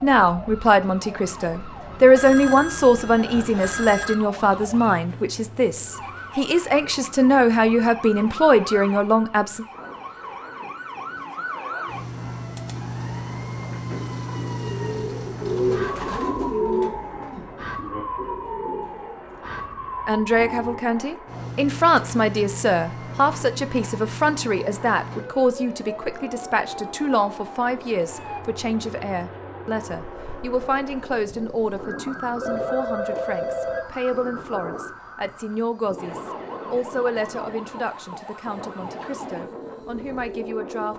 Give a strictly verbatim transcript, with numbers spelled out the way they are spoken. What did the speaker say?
"Now," replied Monte Cristo, "there is only one source of uneasiness left in your father's mind, which is this: he is anxious to know how you have been employed during your long absence." Andrea Cavalcanti? "In France, my dear sir, half such a piece of effrontery as that would cause you to be quickly dispatched to Toulon for five years for change of air. Letter. You will find enclosed an order for two thousand four hundred francs, payable in Florence, at Signor Gozzi's. Also a letter of introduction to the Count of Monte Cristo, on whom I give you a draft